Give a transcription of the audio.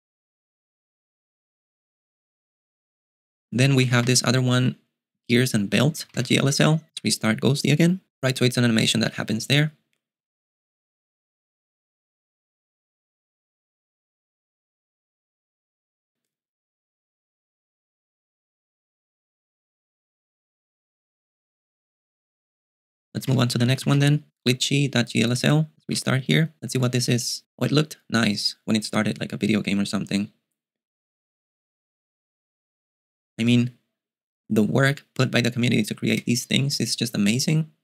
Then we have this other one, gears and belt.glsl. Let's restart Ghosty again. Right, so it's an animation that happens there. Let's move on to the next one then. Glitchy.glsl. Let's restart here. Let's see what this is. Oh, it looked nice when it started, like a video game or something. I mean, the work put by the community to create these things is just amazing.